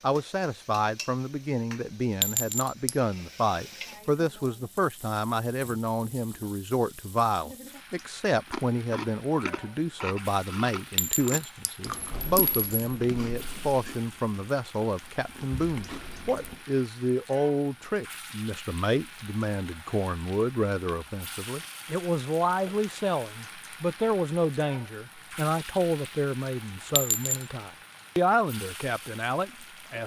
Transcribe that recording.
I was satisfied from the beginning that Ben had not begun the fight, for this was the first time I had ever known him to resort to violence, except when he had been ordered to do so by the mate in 2 instances, both of them being the expulsion from the vessel of Captain Boomsby. "What is the old trick, Mr. Mate?" demanded Cornwood rather offensively. It was lively selling, but there was no danger, and I told the fair maiden so many times. "The Islander, Captain Alec?"